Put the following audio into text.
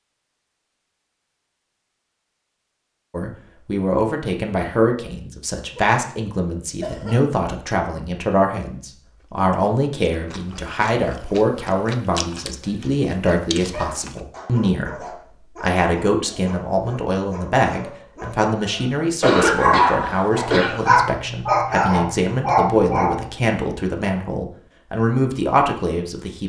We were overtaken by hurricanes of such vast inclemency that no thought of traveling entered our heads, our only care being to hide our poor cowering bodies as deeply and darkly as possible. Near. I had a goat skin of almond oil in the bag, and found the machinery serviceable after an hour's careful inspection, having examined the boiler with a candle through the manhole, and removed the autoclaves of the heating